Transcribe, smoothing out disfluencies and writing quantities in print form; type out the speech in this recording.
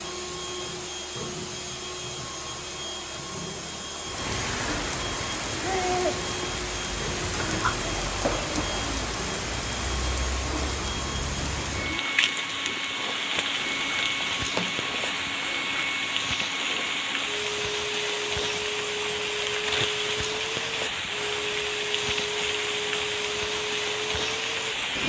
(no speech)